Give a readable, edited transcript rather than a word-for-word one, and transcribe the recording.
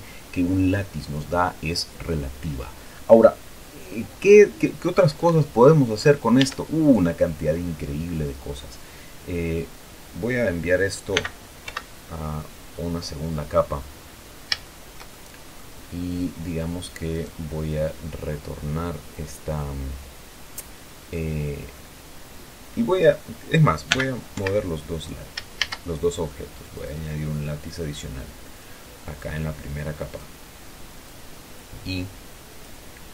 que un látiz nos da es relativa. Ahora, ¿qué otras cosas podemos hacer con esto? Una cantidad increíble de cosas. Voy a enviar esto a una segunda capa y digamos que voy a retornar esta y voy a mover los dos objetos. Voy a añadir un látiz adicional acá en la primera capa y